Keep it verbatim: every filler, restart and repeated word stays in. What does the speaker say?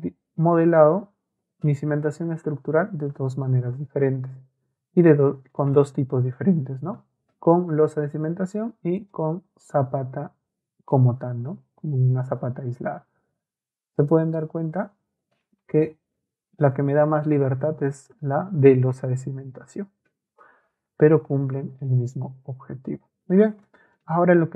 modelado mi cimentación estructural de dos maneras diferentes y de do, con dos tipos diferentes, ¿no? Con losa de cimentación y con zapata como tal, ¿no? Como una zapata aislada. Se pueden dar cuenta que la que me da más libertad es la de losa de cimentación, pero cumplen el mismo objetivo. Muy bien, ahora lo que